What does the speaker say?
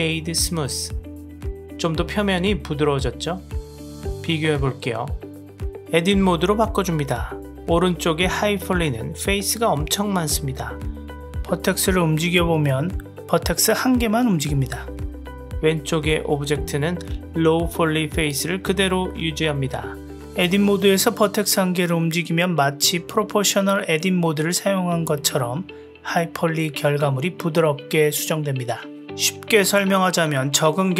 made smooth. 좀 더 표면이 부드러워졌죠? 비교해 볼게요. 에딧 모드로 바꿔줍니다. 오른쪽에 하이폴리는 페이스가 엄청 많습니다. 버텍스를 움직여보면 버텍스 한 개만 움직입니다. 왼쪽의 오브젝트는 로우 폴리 페이스를 그대로 유지합니다. 에딧 모드에서 버텍스 한 개를 움직이면 마치 프로포셔널 에딧 모드를 사용한 것처럼 하이폴리 결과물이 부드럽게 수정됩니다. 쉽게 설명하자면 적은